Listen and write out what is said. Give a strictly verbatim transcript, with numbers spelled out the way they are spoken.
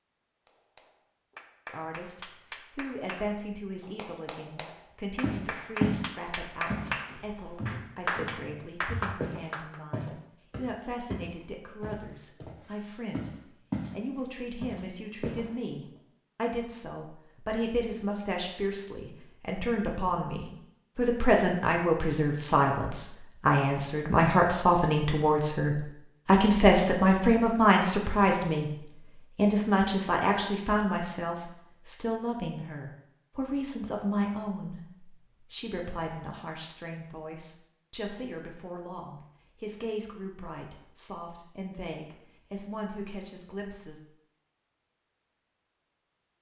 artist, who, advancing to his easel again, continued the free, rapid outline. "Ethel," I said gravely, taking her hand in mine, "you have fascinated Dick Carruthers, my friend, and you will treat him as you treated me." I did so, but he bit his moustache fiercely, and turned upon me. "For the present I will preserve silence," I answered, my heart softening towards her. I confess that my frame of mind surprised me, inasmuch as I actually found myself still loving her. "For reasons of my own," she replied in a harsh, strained voice. "You shall see her before long." His gaze grew bright, soft, and vague, as one who catches glimpses